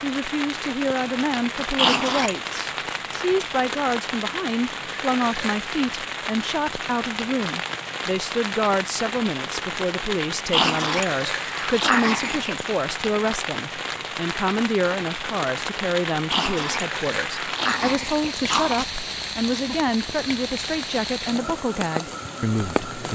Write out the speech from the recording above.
who refused to hear our demand for political rights. Seized by guards from behind, flung off my feet, and shot out of the room. They stood guard several minutes before the police, taken unawares, could summon sufficient force to arrest them, and commandeer enough cars to carry them to police headquarters. I was told to shut up, and was again threatened with a straitjacket and a buckle gag. Removed.